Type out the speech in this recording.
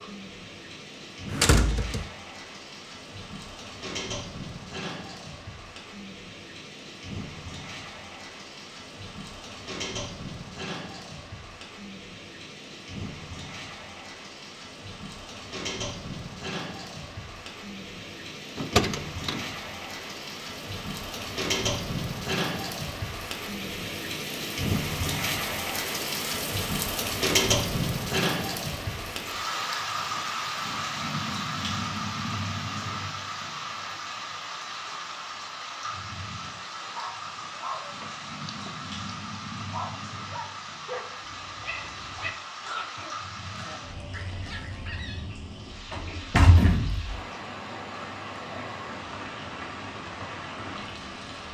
(no speech)